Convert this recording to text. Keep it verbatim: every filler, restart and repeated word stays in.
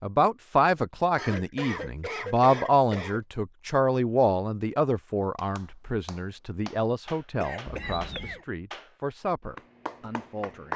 About five o'clock in the evening, Bob Ollinger took Charlie Wall and the other four armed prisoners to the Ellis Hotel across the street for supper. Unfaltering,